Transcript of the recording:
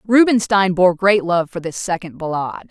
Rubinstein bore great love for this second ballade.